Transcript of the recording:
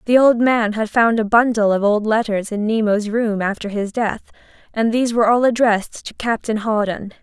The old man had found a bundle of old letters in Nemo's room after his death, and these were all addressed to Captain Hawdon.